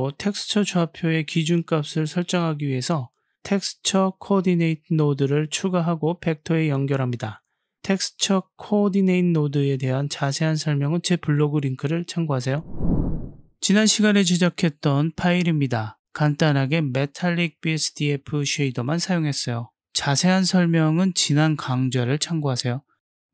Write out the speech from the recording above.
텍스처 좌표의 기준값을 설정하기 위해서 텍스처 코디네이트 노드를 추가하고 벡터에 연결합니다. 텍스처 코디네이트 노드에 대한 자세한 설명은 제 블로그 링크를 참고하세요. 지난 시간에 제작했던 파일입니다. 간단하게 메탈릭 BSDF 쉐이더만 사용했어요. 자세한 설명은 지난 강좌를 참고하세요.